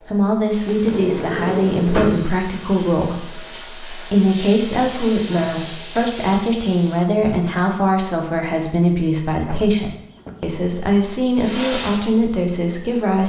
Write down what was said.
From all this we deduce the highly important practical rule. In the case of Whitlow, first ascertain whether and how far sulfur has been abused by the patient. I have seen a few alternate doses give rise